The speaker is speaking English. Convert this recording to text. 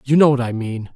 You know what I mean.